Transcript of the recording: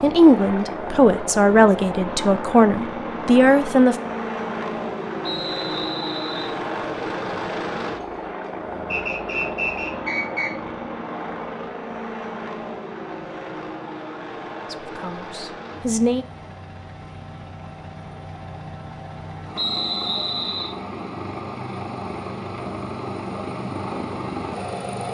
In England, poets are relegated to a corner. The earth and the commerce. His name